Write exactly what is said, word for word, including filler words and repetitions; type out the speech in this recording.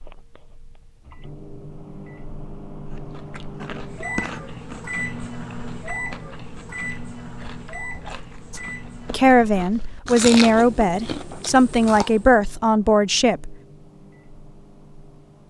Caravan was a narrow bed, something like a berth on board ship.